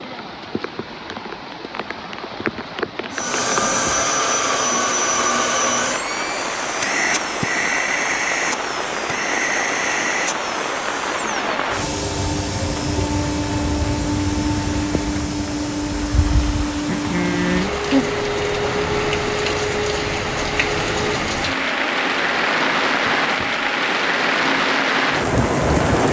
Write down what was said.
(no speech)